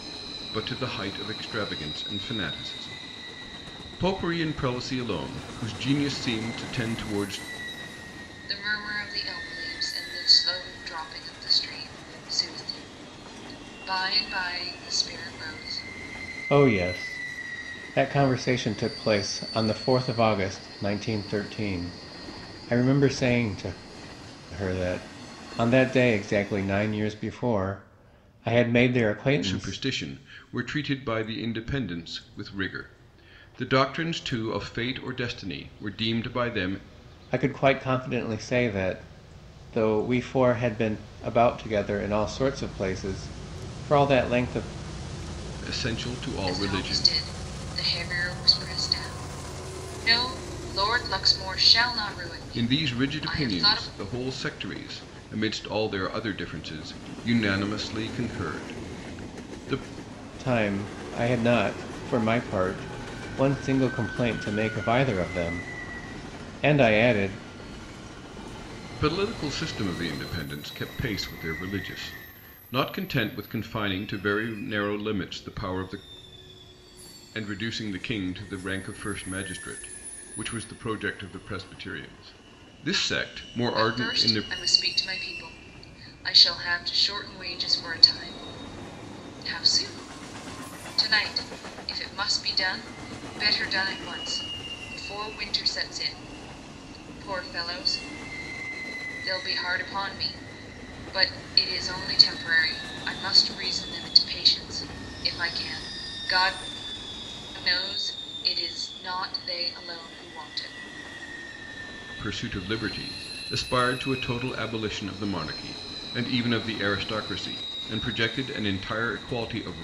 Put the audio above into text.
but to the height of extravagance and fanaticism. Popery and prelacy alone, whose genius seemed to tend towards the murmur of the elm leaves and the slow dropping of the stream, soothed him. By and by the spirit rose. Oh yes. That conversation took place on the 4th of August, 1913. I remember saying to her that on that day, exactly 9 years before, I had made their acquaintance. Superstition were treated by the Independents with rigor. The doctrines, too, of fate or destiny were deemed by them. I could quite confidently say that, though we four had been about together in all sorts of places, for all that length of essential to all religions. The heavier was pressed down. No, Lord Luxmore shall not ruin me. In these rigid opinions, the whole sectaries, amidst all their other differences, unanimously concurred. The time I had not, for my part, one single complaint to make of either of them. And I added, the political system of the Independents kept pace with their religious, not content with confining to very narrow limits the power of the and reducing the king to the rank of first magistrate, which was the project of the Presbyterians. This sect, more ardent first, in their... I must speak to my people. I shall have to shorten wages for a time. How soon? Tonight. If it must be done, better done at once, before winter sets in. Poor fellows. They'll be hard upon me, but it is only temporary. I must reason them into patience, if I can. God knows it is not they alone who want it. Pursuit of liberty aspired to a total abolition of the monarchy, and even of the aristocracy, and projected an entire equality of